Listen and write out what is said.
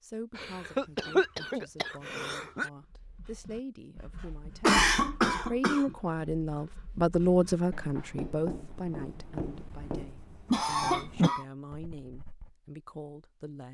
So because of complete touches of body and heart, this lady, of whom I tell you, was craving required in love by the lords of her country, both by night and by day. And she shall bear my name, and be called the Lay.